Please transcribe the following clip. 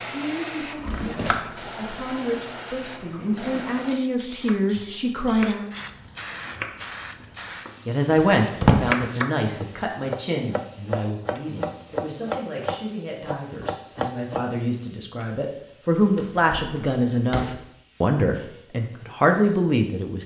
Upon which, bursting into an agony of tears, she cried out. Yet as I went, I found that the knife had cut my chin, and that I was bleeding. It was something like shooting at tigers, as my father used to describe it, for whom the flash of the gun is enough. Wonder, and could hardly believe that it was